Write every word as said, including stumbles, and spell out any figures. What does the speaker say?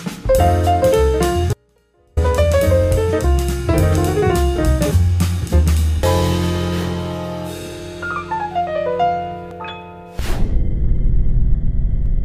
(no speech)